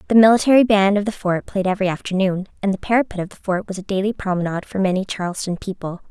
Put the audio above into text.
The military band of the fort played every afternoon, and the parapet of the fort was a daily promenade for many Charleston people.